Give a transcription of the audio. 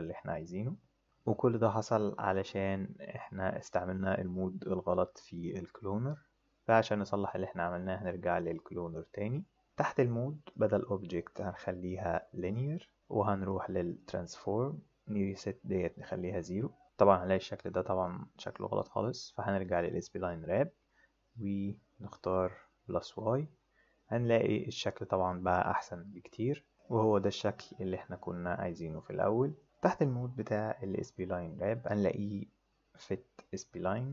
اللي احنا عايزينه. وكل ده حصل علشان احنا استعملنا المود الغلط في الكلونر. فعشان نصلح اللي احنا عملناه هنرجع للكلونر تاني. تحت المود بدل object هنخليها linear، وهنروح للترانسفورم نريست ديت نخليها 0. طبعا هنلاقي الشكل ده طبعا شكله غلط خالص، فهنرجع للSPline wrap ونختار +y. هنلاقي الشكل طبعا بقى احسن بكتير، وهو ده الشكل اللي احنا كنا عايزينه في الاول. تحت المود بتاع الSPline wrap هنلاقيه fit SPline،